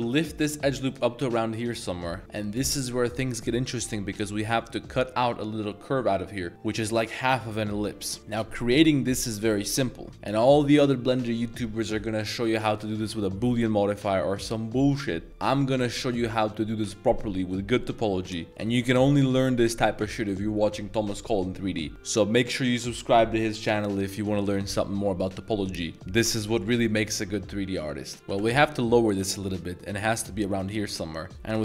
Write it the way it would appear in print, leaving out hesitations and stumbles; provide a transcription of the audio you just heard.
lift this edge loop up to around here somewhere. And this is where things get interesting, because we have to cut out a little curve out of here, which is like half of an ellipse. Now creating this is very simple, and all the other Blender YouTubers are gonna show you how to do this with a Boolean modifier or some bullshit. I'm gonna show you how to do this properly with good topology, and you can only learn this type of shit if you're watching Thomas Cole in 3D. So make sure you subscribe to his channel if you want to learn something more about topology. This is what really makes a good 3D artist. Well, we have to lower this a little bit, and it has to be around here somewhere. And